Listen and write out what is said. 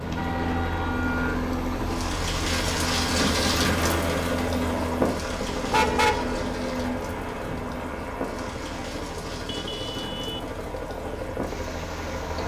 (no speech)